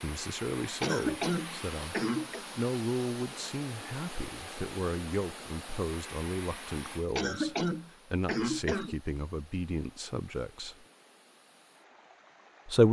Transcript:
necessarily so, said I. No rule would seem happy if it were a yoke imposed on reluctant wills, and not the safekeeping of obedient subjects.